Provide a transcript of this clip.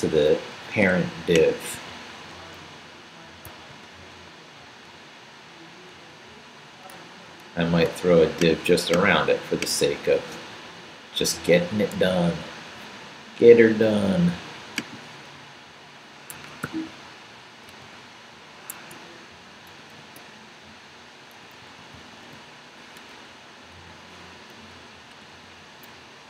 to the parent div. I might throw a div just around it for the sake of just getting it done. Get her done.